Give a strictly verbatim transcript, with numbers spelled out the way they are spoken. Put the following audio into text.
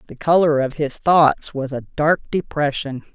The color of his thoughts was a dark depression.